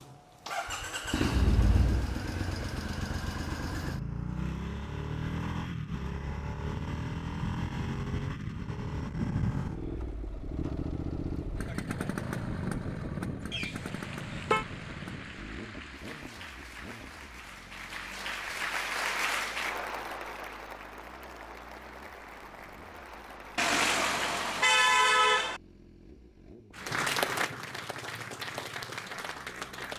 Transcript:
(no speech)